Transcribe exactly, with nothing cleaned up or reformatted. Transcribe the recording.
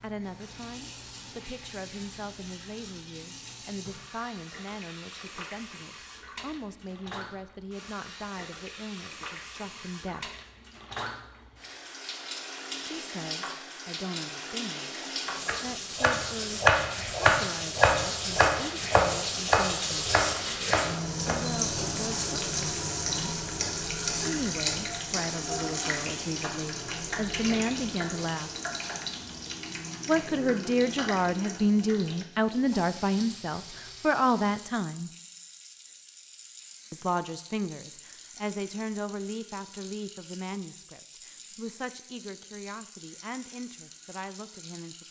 At another time, the picture of himself in his later years, and the defiant manner in which he presented it, almost made me regret that he had not died of the illness which had struck him dead. She said, I don't understand, that he had urged a civilized life and indisposed and innocent. Well, it was supposed to be that. Anyway, prattled the little girl aggrievedly, as the man began to laugh. What could her dear Gerard have been doing out in the dark by himself for all that time? His lodger's fingers, as they turned over leaf after leaf of the manuscript, with such eager curiosity and interest that I looked at him in